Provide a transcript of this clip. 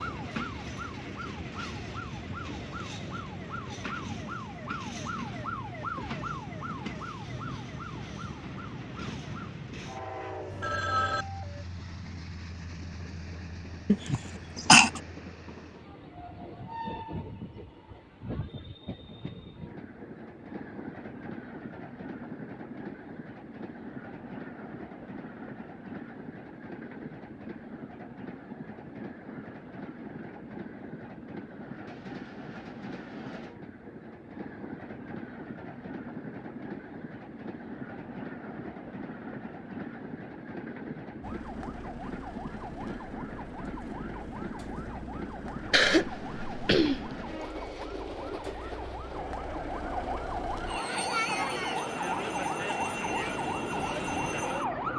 (no speech)